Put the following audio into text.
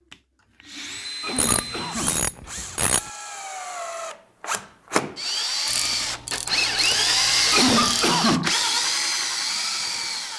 (no speech)